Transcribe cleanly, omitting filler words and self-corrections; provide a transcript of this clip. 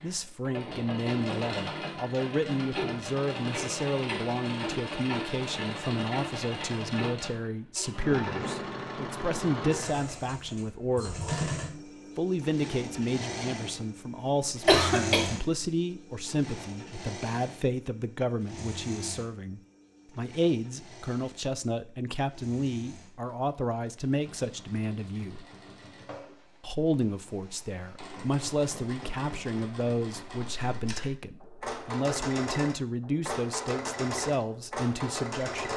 This frank and manly letter, although written with the reserve necessarily belonging to a communication from an officer to his military superiors, expressing dissatisfaction with order, fully vindicates Major Anderson from all suspicion of complicity or sympathy with the bad faith of the government which he was serving. My aides, Colonel Chestnut and Captain Lee, are authorized to make such demand of you. Holding of forts there, much less the recapturing of those which have been taken, unless we intend to reduce those states themselves into subjection.